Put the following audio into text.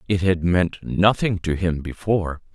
It had meant nothing to him before,